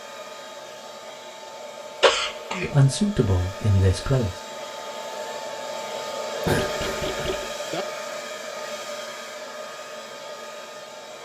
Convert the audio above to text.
unsuitable in this place.